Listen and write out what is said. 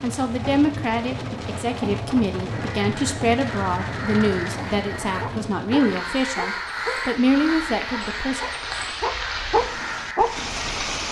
And so the Democratic Executive Committee began to spread abroad the news that its act was not really official, but merely reflected the